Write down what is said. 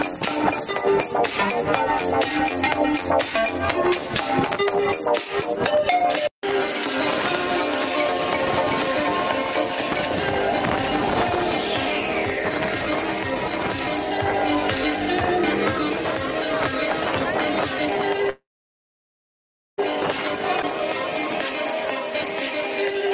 (no speech)